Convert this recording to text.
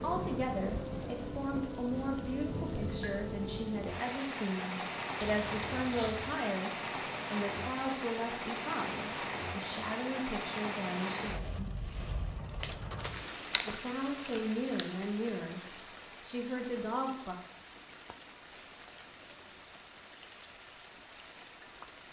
Altogether, it formed a more beautiful picture than she had ever seen, but as the sun rose higher, and the clouds were left behind, the shadowy picture vanished away. The sound came nearer and nearer. She heard the dogs bark.